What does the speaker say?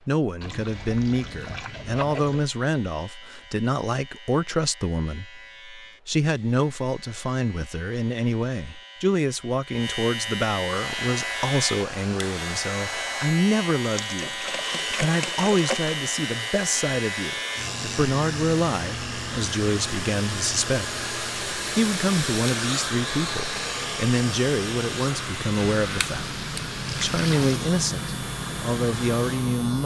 No one could have been meeker, and although Miss Randolph did not like or trust the woman, she had no fault to find with her in any way. Julius, walking towards the bower, was also angry with himself. I never loved you, but I've always tried to see the best side of you. If Bernard were alive, as Julius began to suspect, he would come to one of these three people, and then Jerry would at once become aware of the fact. Charmingly innocent, although he already knew